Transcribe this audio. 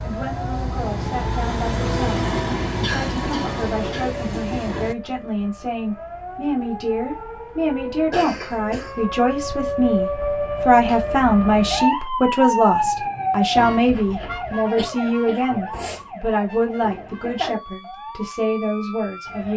Gwendolyn girl sat down by her son and tried to comfort her by stroking her hand very gently and saying, Mammy dear, don't cry. Rejoice with me, for I have found my sheep which was lost. I shall maybe never see you again, but I would like the Good Shepherd to say those words of you.